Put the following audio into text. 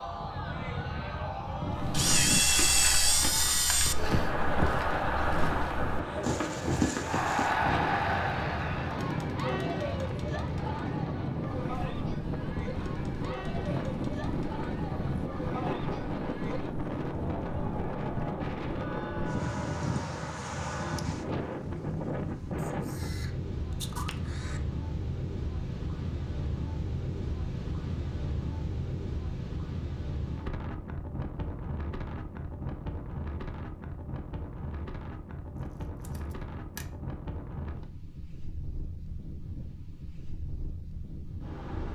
(no speech)